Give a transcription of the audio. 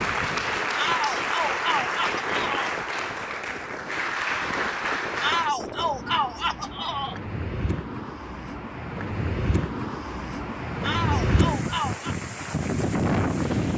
(no speech)